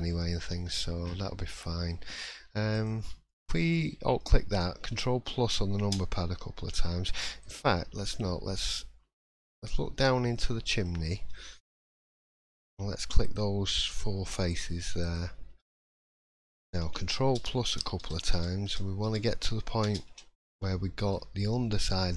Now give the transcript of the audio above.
anyway and things, so that'll be fine. If we alt click that, Control plus on the number pad a couple of times. In fact, let's look down into the chimney. Let's click those 4 faces there. Now Control plus a couple of times. We want to get to the point where we got the underside